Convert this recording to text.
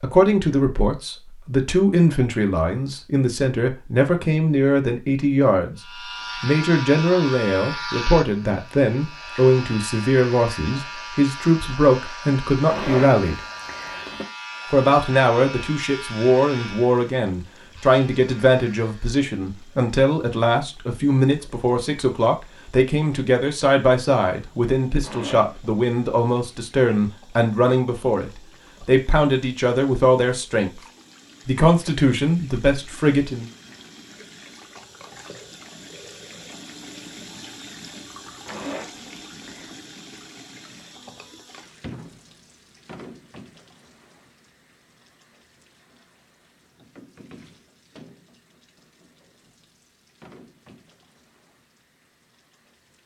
According to the reports, the 2 infantry lines in the center never came nearer than 80 yards. Major General Reille reported that then, owing to severe losses, his troops broke and could not be rallied. For about an hour the 2 ships wore and wore again, trying to get advantage of position, until, at last, a few minutes before 6 o'clock, they came together side by side, within pistol shot, the wind almost astern, and running before it. They pounded each other with all their strength. The Constitution, the best frigate in...